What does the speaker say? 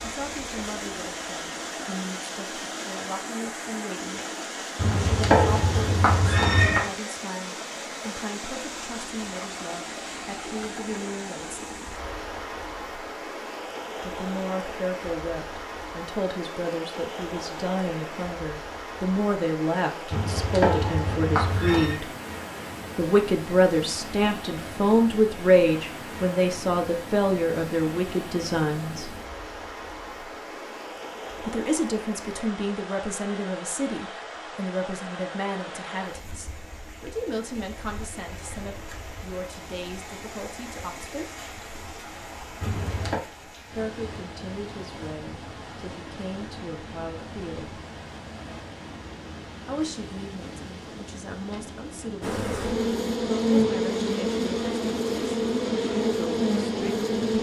Selfies and lovely little thing. And then you're supposed to rocking and waiting. She then all the smile, implying perfect trust in the Lord's love that proved the renewal wasteland. But the more Herhor wept and told his brothers that he was dying of hunger, the more they laughed and scolded him for his greed. The wicked brothers stamped and foamed with rage when they saw the failure of their wicked designs. But there is a difference between being the representative of a city and the representative man of its inhabitants. Would you Milton men condescend to send up your today's difficulty to Oxford? Herhor continued his way till he came to a plowed field. I wish you'd leave Milton, which is at most unsuitable to this